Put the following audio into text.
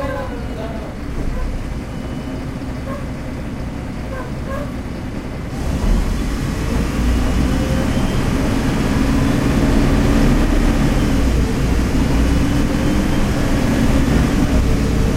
(no speech)